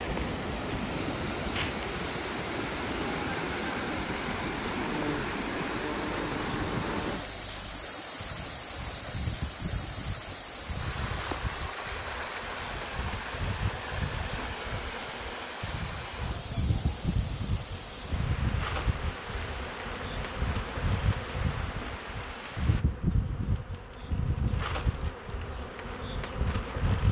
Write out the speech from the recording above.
(no speech)